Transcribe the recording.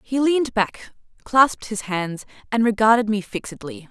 He leaned back, clasped his hands, and regarded me fixedly.